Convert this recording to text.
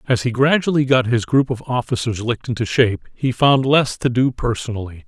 As he gradually got his group of officers licked into shape, he found less to do personally.